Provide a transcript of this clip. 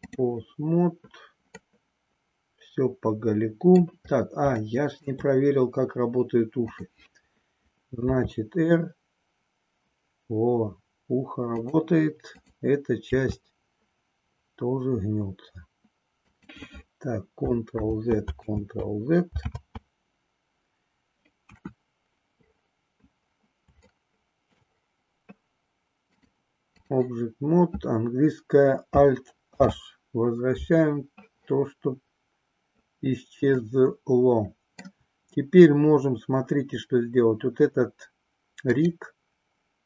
Осмот. Все по галику. Так, я ж не проверил, как работают уши. Значит, R. О, ухо работает. Эта часть тоже гнется. Так, Ctrl-Z, Ctrl-Z. Object Mode, английская Alt-H. Возвращаем то, что исчезло. Теперь можем, смотрите, что сделать. Вот этот риг